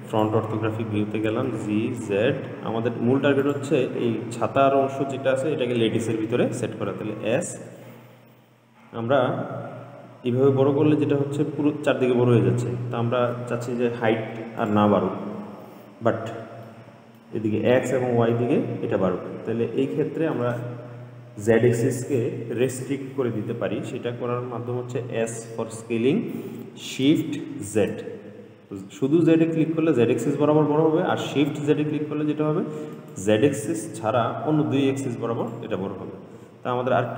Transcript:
Front orthographic ভিউতে গেলাম, GZ। আমাদের মূল টার্গেট হচ্ছে এই ছাতার অংশ যেটা আছে এটাকে লেটিসের ভিতরে সেট করা। তাহলে S আমরা এইভাবে বড় করলে যেটা হচ্ছে পুরো চারদিকে বড় হয়ে যাচ্ছে, তা আমরা চাচ্ছি যে হাইট আর না বাড়ুক, বাট এদিকে X এবং Y দিকে এটা বাড়ুক। তাহলে এই ক্ষেত্রে আমরা Z অ্যাক্সিসকে রেস্ট্রিক্ট করে দিতে পারি। সেটা করার মাধ্যম হচ্ছে S for scaling, shift Z। শুধু Z এ ক্লিক করলে Z অ্যাক্সিস বরাবর বড় হবে, আর শিফট Z এ ক্লিক করলে যেটা হবে Z অ্যাক্সিস ছাড়া অন্য দুই অ্যাক্সিস বরাবর এটা বড় হবে। তা আমাদের আর